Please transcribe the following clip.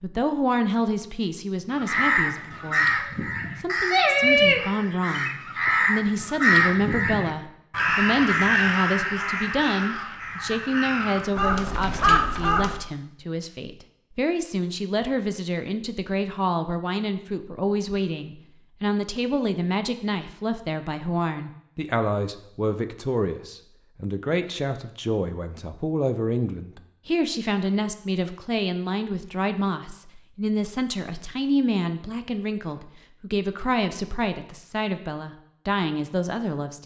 But though Houarn held his peace, he was not as happy as before. Something seemed to have gone wrong, and then he suddenly remembered Bellah. The men did not know how this was to be done, and shaking their heads over his obstinacy, left him to his fate. Very soon she led her visitor into the great hall where wine and fruit were always waiting, and on the table lay the magic knife left there by Houarn. The allies were victorious, and a great shout of joy went up all over England. Here she found a nest made of clay and lined with dried moss, and in the center a tiny man, black and wrinkled, who gave a cry of surprise at the sight of Bellah, dying as those other loves did.